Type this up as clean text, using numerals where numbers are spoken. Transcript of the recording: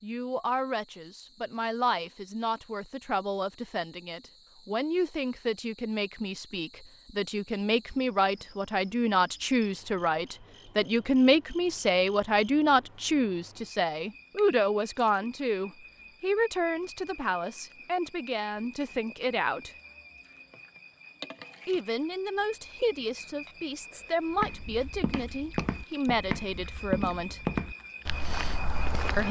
You are wretches, but my life is not worth the trouble of defending it. When you think that you can make me speak, that you can make me write what I do not choose to write, that you can make me say what I do not choose to say—" Udo was gone too. He returned to the palace and began to think it out. "Even in the most hideous of beasts there might be a dignity," he meditated for a moment.